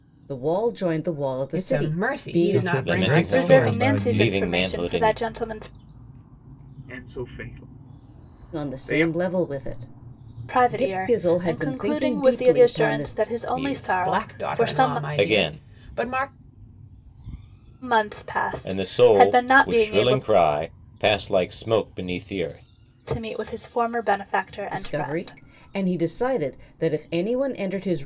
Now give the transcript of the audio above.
The wall joined the wall of the city. It's a mercy. You do not bring back preserving Nancy's information for that gentleman's... And so fatal. On the same level with it. Privateer, and concluding with the assurance that his only sorrow for some months past and the soul had been not being able cry passed like smoke beneath the earth to meet with his former benefactor and friend. And he decided that if anyone entered his